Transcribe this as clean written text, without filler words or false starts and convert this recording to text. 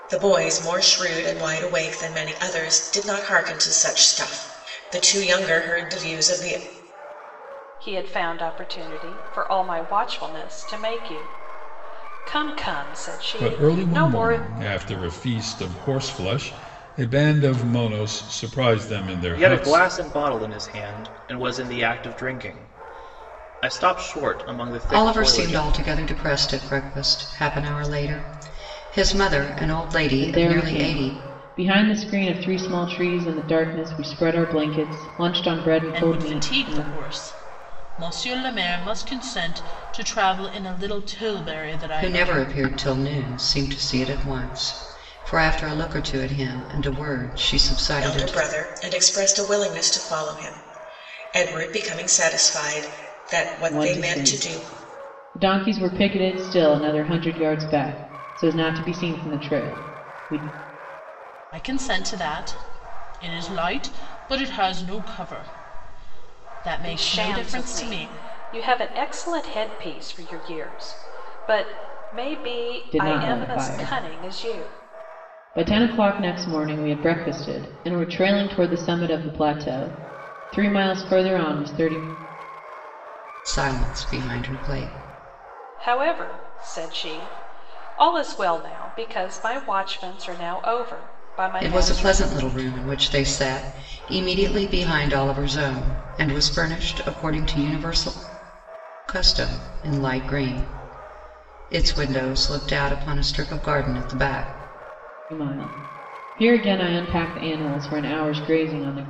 The boys, more shrewd and wide awake than many others, did not hearken to such stuff. The two younger heard the views of the... He had found opportunity, for all my watchfulness, to make you. Come, come, said she. But early one morning, after a feast of horseflesh, a band of Monos surprised them in their huts. He had a glass and bottle in his hand, and was in the act of drinking. I stopped short among the thick Oliver seemed altogether depressed at breakfast, half an hour later. His mother, an old lady of nearly 80. Behind the screen of 3 small trees in the darkness, we spread our blankets, lunched on bread and cold meat. Fatigue the horse. Monsieur le Maire must consent to travel in a little tilbury that I... Who never appeared till noon, seemed to see it at once. For after a look or two at him, and a word, she subsided into... brother, and expressed a willingness to follow him. Edward, becoming satisfied that what they meant to do... The donkeys were picketed still another 100 yards back, so as not to be seen from the trail. I consent to that. It is light, but it has no cover. That makes no difference to me. You have an excellent headpiece for your years, but maybe I am as cunning as you. By 10 o'clock next morning we had breakfasted, and were trailing toward the summit of the plateau. 3 miles further on was 30... Silence behind her plate. However, said she, all is well now, because my watchments are now over. It was a pleasant little room in which they sat, immediately behind Oliver's own, and was furnished according to universal custom in light green. Its windows looked out upon a strip of garden at the back. Here again I unpacked the animals for an hour's grazing on the